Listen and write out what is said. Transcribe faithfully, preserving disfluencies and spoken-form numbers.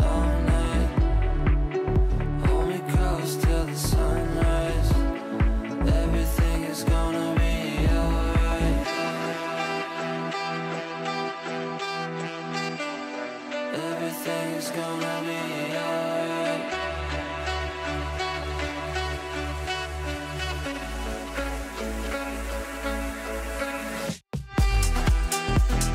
all night. Hold me close till the sunrise. Everything is gonna be alright. Everything is gonna be alright.